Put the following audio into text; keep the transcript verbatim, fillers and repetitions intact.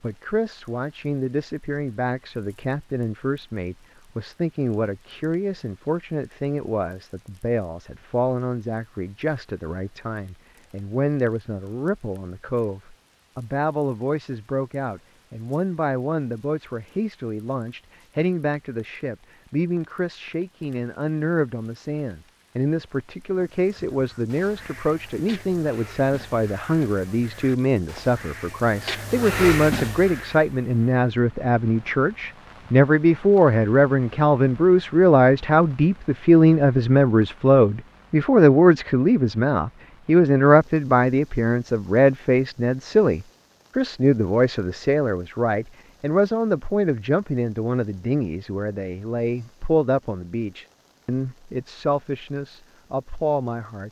But Chris, watching the disappearing backs of the captain and first mate, was thinking what a curious and fortunate thing it was that the bales had fallen on Zachary just at the right time, and when there was not a ripple on the cove. A babble of voices broke out, and one by one the boats were hastily launched, heading back to the ship, leaving Chris shaking and unnerved on the sand. And in this particular case, it was the nearest approach to anything that would satisfy the hunger of these two men to suffer for Christ. They were three months of great excitement in Nazareth Avenue Church. Never before had Reverend Calvin Bruce realized how deep the feeling of his members flowed. Before the words could leave his mouth, he was interrupted by the appearance of red-faced Ned Silly. Chris knew the voice of the sailor was right, and was on the point of jumping into one of the dinghies where they lay pulled up on the beach. And its selfishness appalled my heart.